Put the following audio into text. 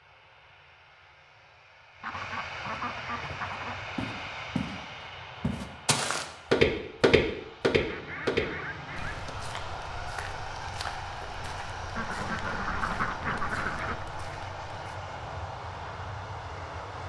(no speech)